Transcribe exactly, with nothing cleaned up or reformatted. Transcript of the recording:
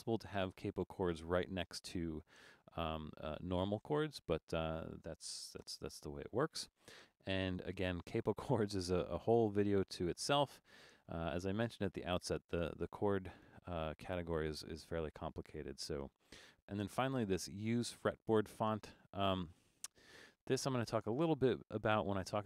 possible to have capo chords right next to um, uh, normal chords, but uh, that's that's that's the way it works. And again, capo chords is a, a whole video to itself. Uh, as I mentioned at the outset, the the chord uh, category is is fairly complicated. So, and then finally, this use fretboard font. Um, this I'm going to talk a little bit about when I talk